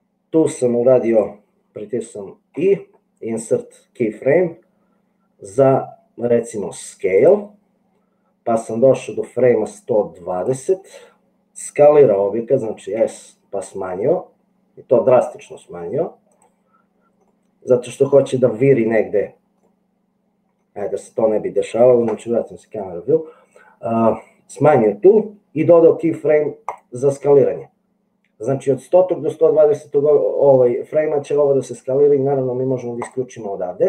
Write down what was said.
Tu sam uradio, pritisnem i insert keyframe za recimo scale, pa sam došao do frame 120, skalirao objekat, znači S pa smanjio, i to drastično smanjio, zato što hoće da viri negde, da se to ne bi dešavalo, znači vratim se camera view, smanjio tu i dodao keyframe za skaliranje. Znači od 100 do 120 frame-a će ovo da se skalira i naravno mi možemo da isključimo odavde.